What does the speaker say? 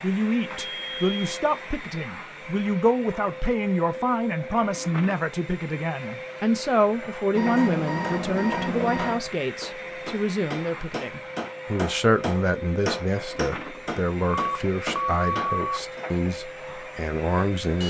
Will you eat? Will you stop picketing? Will you go without paying your fine and promise never to picket again? And so, the 41 women returned to the White House gates to resume their picketing. He was certain that in this vista there lurked fierce-eyed hosts in arms and